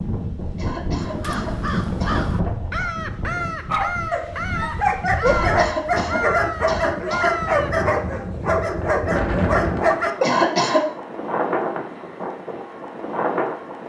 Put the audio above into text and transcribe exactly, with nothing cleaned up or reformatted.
(no speech)